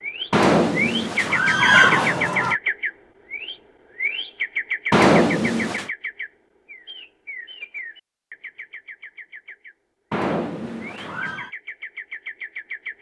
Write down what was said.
(no speech)